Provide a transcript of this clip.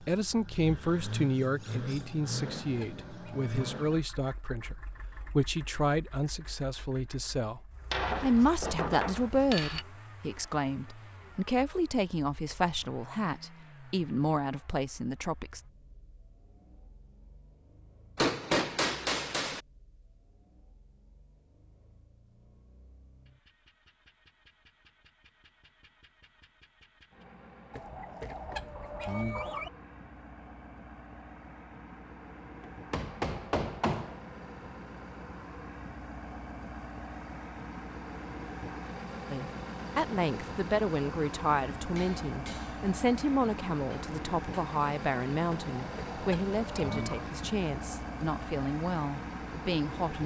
Edison came first to New York in 1868 with his early stock printer, which he tried unsuccessfully to sell. "I must have that little bird," he exclaimed, and carefully taking off his fashionable hat, even more out of place in the tropics, At length the Bedouin grew tired of tormenting and sent him on a camel to the top of a high barren mountain, where he left him to take his chance, not feeling well, being hot and